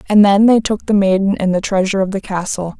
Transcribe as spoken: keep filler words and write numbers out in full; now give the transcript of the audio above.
And then they took the maiden and the treasure of the castle,